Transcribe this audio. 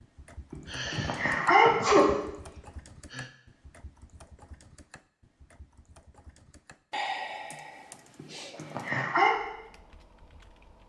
(no speech)